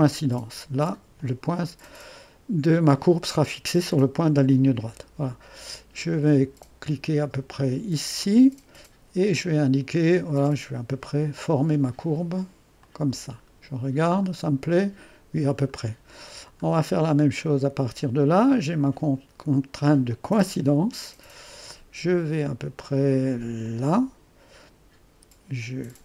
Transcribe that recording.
incidence. Là, le point de ma courbe sera fixé sur le point de la ligne droite. Voilà. Je vais cliquer à peu près ici et je vais indiquer, voilà, je vais à peu près former ma courbe comme ça. Je regarde, ça me plaît, oui, à peu près. On va faire la même chose à partir de là. J'ai ma contrainte de coïncidence. Je vais à peu près là. Je